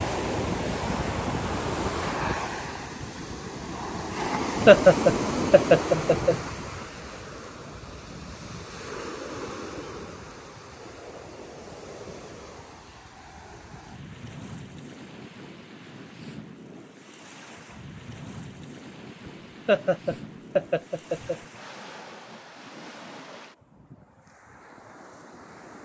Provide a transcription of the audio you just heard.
(no speech)